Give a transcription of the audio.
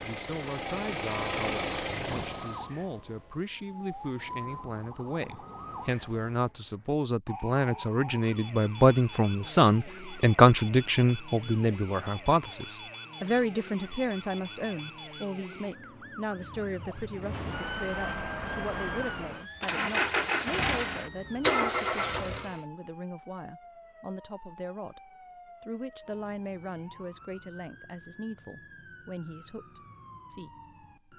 The solar tides are, however, much too small to appreciably push any planet away. Hence we are not to suppose that the planets originated by budding from the sun, in contradiction of the nebular hypothesis. A very different appearance, I must own, all these make, now the story of the pretty rustic is cleared up, to what they would have made, had it not. Note also that many used to fish for salmon with a ring of wire on the top of their rod, through which the line may run to as great a length as is needful, when he is hooked. See.